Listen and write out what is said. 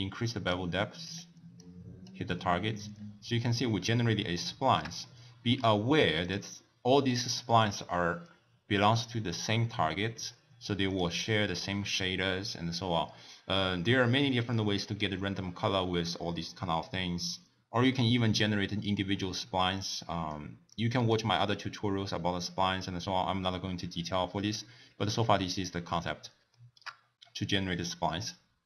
increase the bevel depth, hit the targets. So you can see we generated a splines. Be aware that all these splines belongs to the same target, so they will share the same shaders and so on. There are many different ways to get a random color with all these kind of things, or you can even generate an individual splines. You can watch my other tutorials about the splines and so on. I'm not going to detail for this, but so far this is the concept to generate the splines.